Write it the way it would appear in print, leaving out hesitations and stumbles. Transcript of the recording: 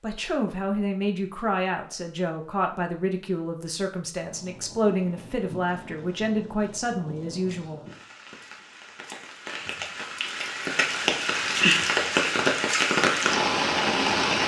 "By Jove, how they made you cry out," said Joe, caught by the ridicule of the circumstance and exploding in a fit of laughter, which ended quite suddenly, as usual.